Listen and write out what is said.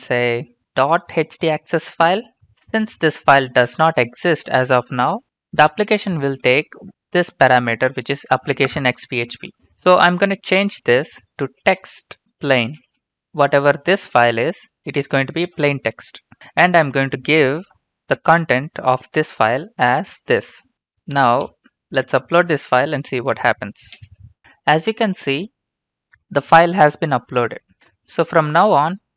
say .htaccess file. Since this file does not exist as of now, the application will take this parameter, which is application.xphp. So I'm going to change this to text plain. Whatever this file is, it is going to be plain text. And I'm going to give the content of this file as this. Now let's upload this file and see what happens. As you can see, the file has been uploaded. So from now on,